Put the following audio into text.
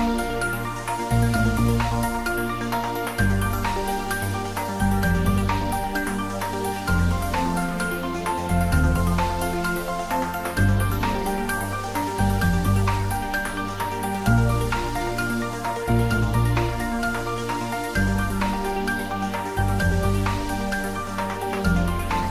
(no speech)